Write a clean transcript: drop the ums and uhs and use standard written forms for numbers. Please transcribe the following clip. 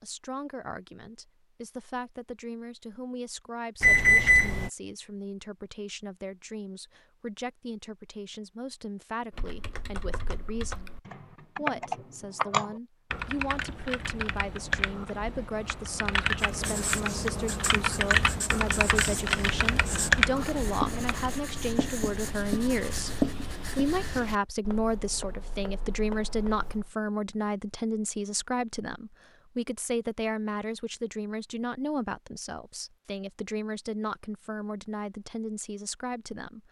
A stronger argument is the fact that the dreamers to whom we ascribe such wish tendencies from the interpretation of their dreams reject the interpretations most emphatically, and with good reason. "What," says the one, "you want to prove to me by this dream that I begrudge the sums which I spend for my sister's trousseau and my brother's education? We don't get along, and I haven't exchanged a word with her in years." We might perhaps ignore this sort of thing if the dreamers did not confirm or deny the tendencies ascribed to them. We could say that they are matters which the dreamers do not know about themselves. If the dreamers did not confirm or deny the tendencies ascribed to them,